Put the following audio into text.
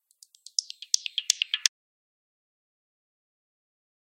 (no speech)